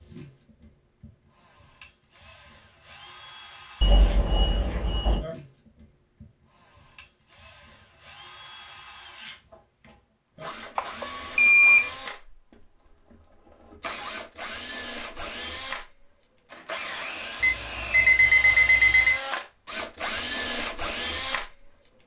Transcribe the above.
Done.